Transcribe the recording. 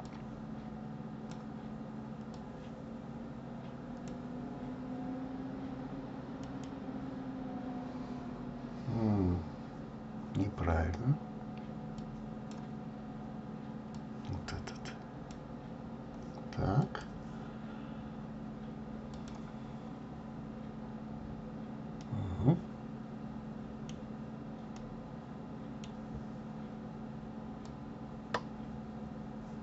Неправильно. Вот этот. Так. Угу.